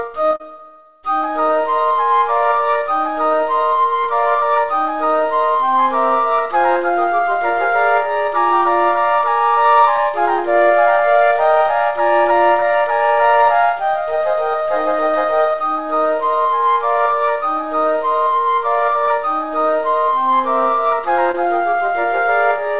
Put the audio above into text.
(no speech)